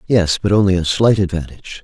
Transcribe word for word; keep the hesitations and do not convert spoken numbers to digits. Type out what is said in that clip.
Yes, but only a slight advantage.